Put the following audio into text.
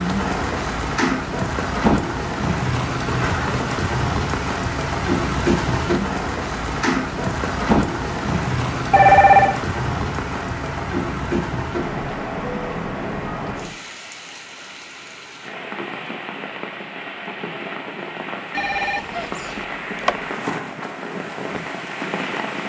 (no speech)